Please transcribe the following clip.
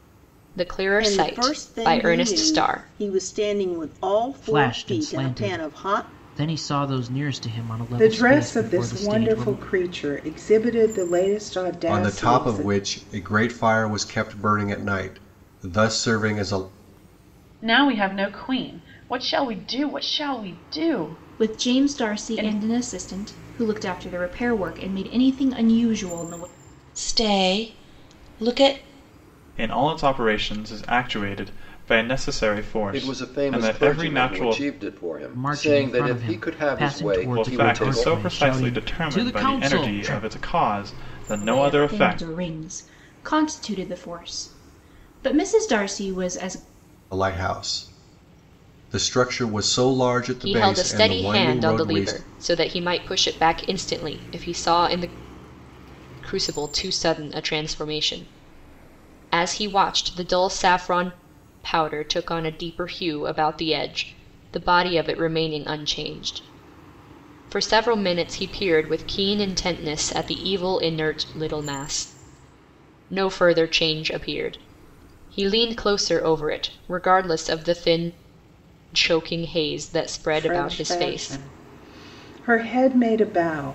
The Clearer Sight by Ernest Starr. He was standing with all 4 feet in a pan of hot. Then he saw those nearest to him on a level space. The dress of this wonderful creature exhibited the latest audacity. On the top of which a great fire was kept burning at night, thus serving as a... Now we have no queen. What shall we do? What shall we do? With James Darcy and an assistant, who looked after the repair work and made anything unusual in the way. Stay. Look at... In all its operations is actuated by a necessary force. It was a famous clergyman who achieved it for him, saying that if he could have his way, he would take all. Is so precisely determined by the energy of its cause that no other effect rings constituted the force. But Mrs. Darcy was as a lighthouse. The structure was so large at the base, he held a steady hand on the lever, so that he might push it back instantly if he saw in the crucible too sudden a transformation. As he watched, the dull saffron powder took on a deeper hue about the edge, the body of it remaining unchanged. For several minutes he peered with keen intentness at the evil, inert little mass. No further change appeared. He leaned closer over it, regardless of the thin, choking haze that spread about his face. Her head made a bow.